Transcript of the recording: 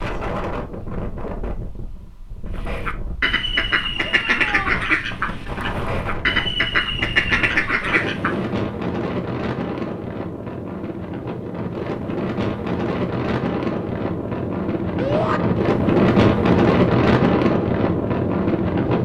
(no speech)